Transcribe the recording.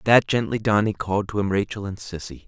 That gently Donnie called to him Rachel and Sissy.